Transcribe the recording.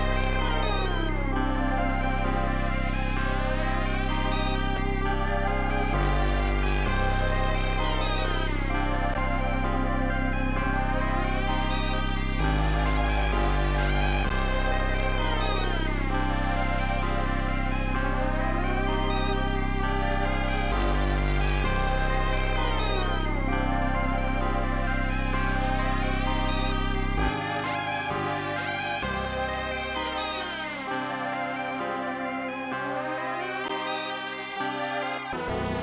(no speech)